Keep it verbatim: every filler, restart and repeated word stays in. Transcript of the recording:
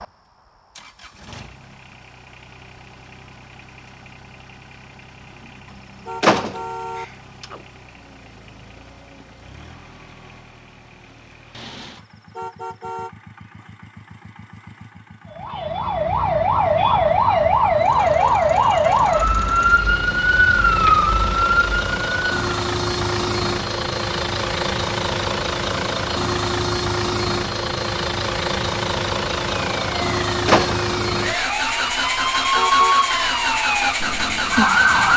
(no speech)